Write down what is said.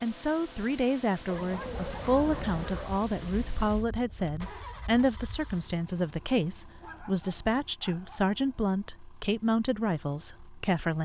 And so 3 days afterwards a full account of all that Ruth Powlett had said, and of the circumstances of the case, was dispatched to Sergeant Blunt, Cape Mounted Rifles, Kaffirland.